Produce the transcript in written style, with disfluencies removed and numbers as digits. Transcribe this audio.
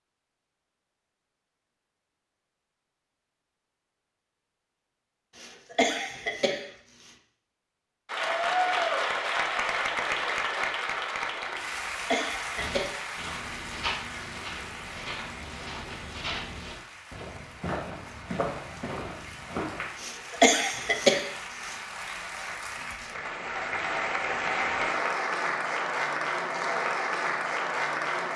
(no speech)